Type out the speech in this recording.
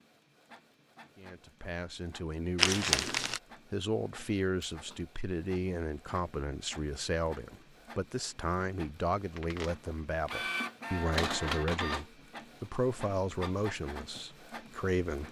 began to pass into a new region. His old fears of stupidity and incompetence reassailed him, but this time he doggedly let them babble. The ranks of the regiment. The profiles were motionless, craven,